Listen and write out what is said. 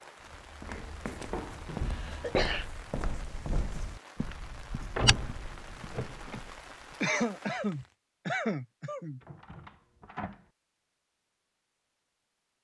(no speech)